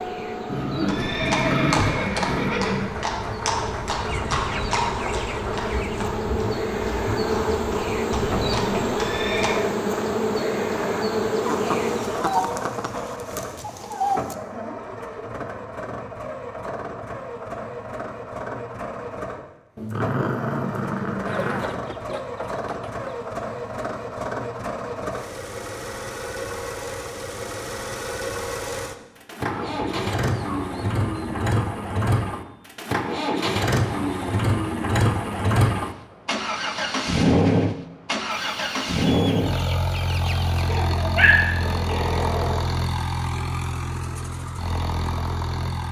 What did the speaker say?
(no speech)